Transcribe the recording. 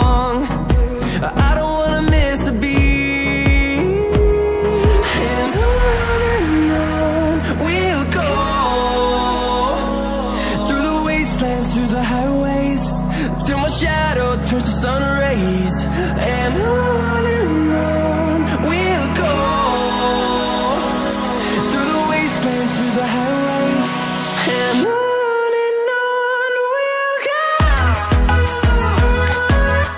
I don't wanna miss a beat. And on we'll go, through the wastelands, through the highways, till my shadow turns to sun rays. And on we'll go, through the wastelands, through the highways, and on.